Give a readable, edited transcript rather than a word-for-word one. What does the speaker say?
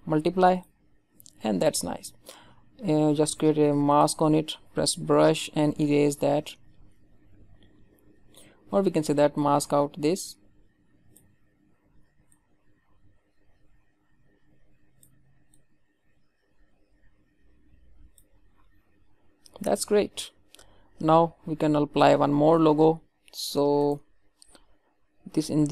multiply, and that's nice. Just create a mask on it, press brush and erase that, or we can say that mask out this. That's great. Now we can apply one more logo. So this in